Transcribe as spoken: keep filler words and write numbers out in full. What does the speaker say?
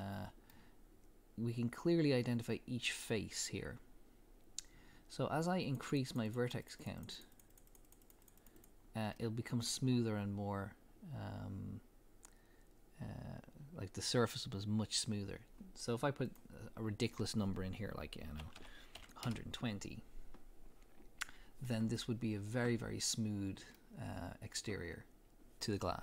uh, we can clearly identify each face here. So as I increase my vertex count, uh, it'll become smoother and more um, uh, like the surface was much smoother. So if I put a ridiculous number in here, like, you know, one hundred twenty, then this would be a very, very smooth uh, exterior to the glass.